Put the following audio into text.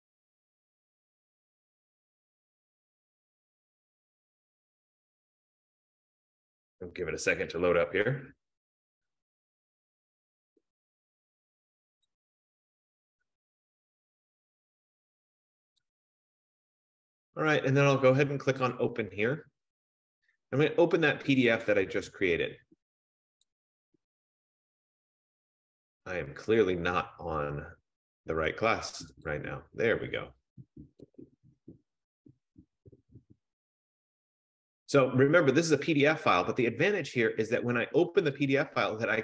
I'll give it a second to load up here. All right, and then I'll go ahead and click on open here. I'm going to open that PDF that I just created. I am clearly not on the right class right now. There we go. So remember, this is a PDF file, but the advantage here is that when I open the PDF file that I